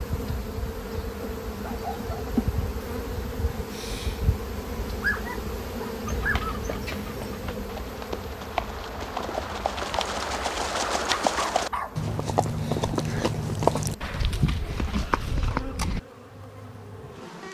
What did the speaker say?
(no speech)